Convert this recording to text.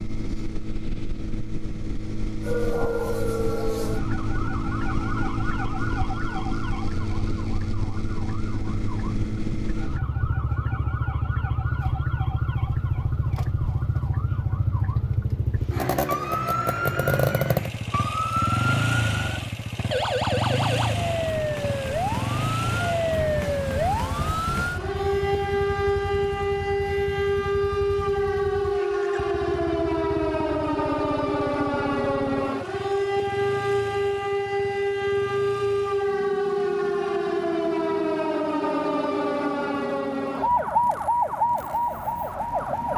(no speech)